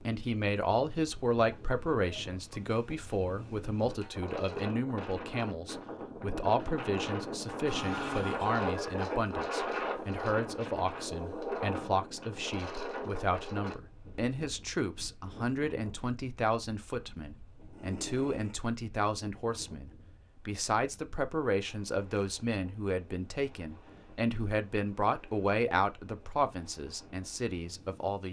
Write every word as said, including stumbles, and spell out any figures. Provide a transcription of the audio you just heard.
And he made all his warlike preparations to go before with a multitude of innumerable camels, with all provisions sufficient for the armies in abundance, and herds of oxen, and flocks of sheep without number. In his troops a hundred and twenty thousand footmen, and two and twenty thousand horsemen, besides the preparations of those men who had been taken, and who had been brought away out of the provinces and cities of all the